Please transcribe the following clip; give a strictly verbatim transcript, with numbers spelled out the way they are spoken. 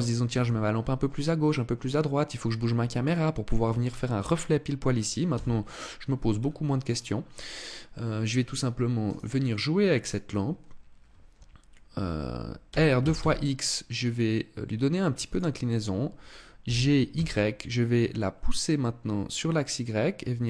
se disant tiens je mets ma lampe un peu plus à gauche, un peu plus à droite, il faut que je bouge ma caméra pour pouvoir venir faire un reflet pile poil ici. Maintenant je me pose beaucoup moins de questions. Euh, je vais tout simplement venir jouer avec cette lampe. Euh, R deux fois X, je vais lui donner un petit peu d'inclinaison. G, Y, je vais la pousser maintenant sur l'axe Y et venir